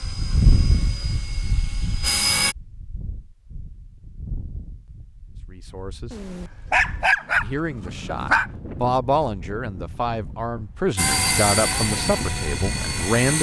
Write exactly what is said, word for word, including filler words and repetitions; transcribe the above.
Resources. Hearing the shot, Bob Ollinger and the five armed prisoners got up from the supper table and ran